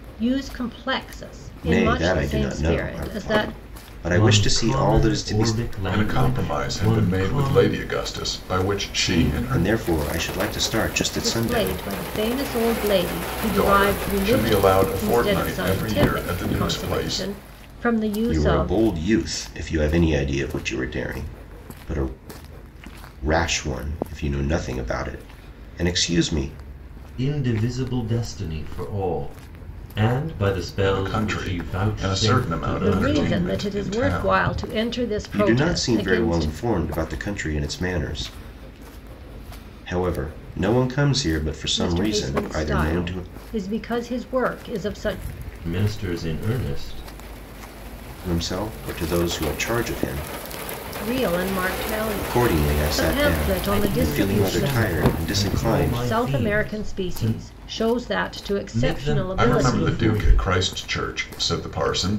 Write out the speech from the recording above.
use complexes in much the same spirit as that. But I wish to see all that is to be... And a compromise had been made with Lady Augustus, by which she and her... And therefore, I should like to start just at sundown. By the famous old lady who derived religion should be allowed a fortnight every year at the news place. From the use of... You are a bold youth, if you have any idea of what you are daring. But a rash one, if you know nothing about it. And excuse me. Indivisible destiny for all. And by the spells which you vouchsafe, and a certain amount of the reason that it is worthwhile to enter this protest. You do not seem very well informed about the country and its manners. However, no one comes here but for some reason, either known to... is because his work is of such... Ministers in earnest. To himself or to those who have charge of him. Real and marked value. Accordingly, I sat down, feeling rather tired and disinclined. South American species shows that to exceptional ability. I remember the Duke at Christ Church, said the parson,